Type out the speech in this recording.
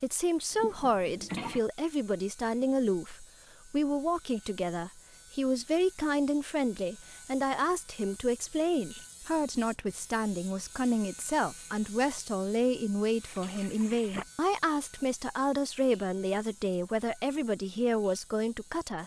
It seemed so horrid to feel everybody standing aloof. We were walking together. He was very kind and friendly, and I asked him to explain. Hurt notwithstanding was cunning itself, and Westall lay in wait for him in vain. I asked Mr. Aldous Raeburn the other day whether everybody here was going to cut us.